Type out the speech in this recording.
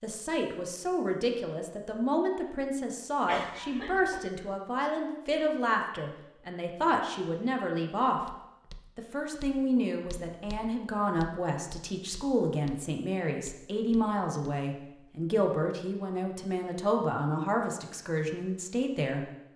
The sight was so ridiculous that the moment the princess saw it, she burst into a violent fit of laughter, and they thought she would never leave off. The first thing we knew was that Anne had gone up west to teach school again at St. Mary's, 80 miles away, and Gilbert, he went out to Manitoba on a harvest excursion and stayed there.